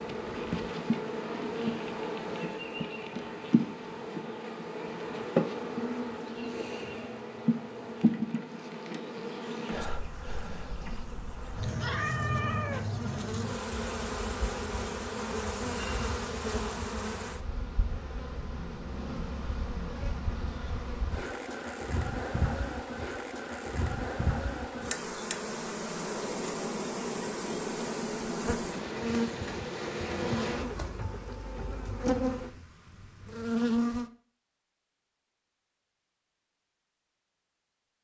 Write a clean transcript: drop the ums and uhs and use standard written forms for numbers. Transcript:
(no speech)